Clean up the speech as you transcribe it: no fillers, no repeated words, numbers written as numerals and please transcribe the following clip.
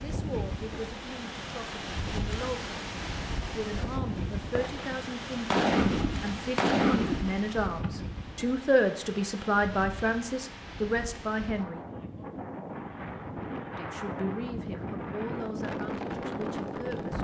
This war, it was agreed to prosecute in the low country with an army of 30,000 infantry and 1,500 men-at-arms, 2/3 to be supplied by Francis, the rest by Henry. It should bereave him of all those advantages which he purposed